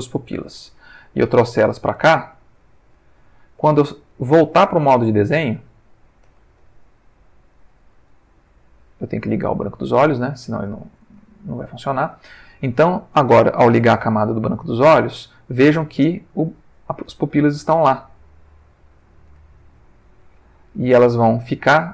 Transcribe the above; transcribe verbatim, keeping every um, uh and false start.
pupilas e eu trouxer elas para cá, quando eu voltar para o modo de desenho, eu tenho que ligar o branco dos olhos, né? Senão ele não, não vai funcionar. Então, agora, ao ligar a camada do branco dos olhos, vejam que o, as pupilas estão lá. E elas vão ficar